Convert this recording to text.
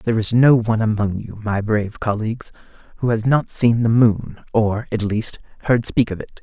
There is no one among you, my brave colleagues, who has not seen the moon, or, at least, heard speak of it.